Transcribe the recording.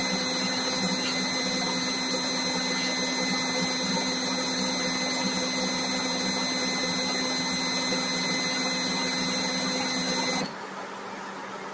(no speech)